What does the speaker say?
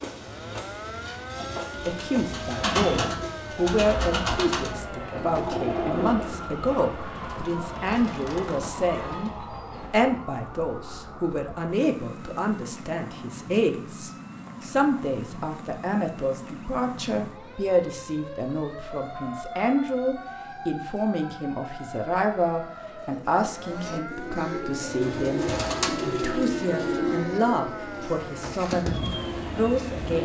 accused by all who were enthusiastic about it. And months ago, Prince Andrew was saying, and by those who were unable to understand his aides. Some days after Anatole's departure, Pierre received a note from Prince Andrew informing him of his arrival and asking him to come to see him. Enthusiasm and love for his sovereign rose again